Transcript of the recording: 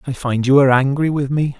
I find you are angry with me.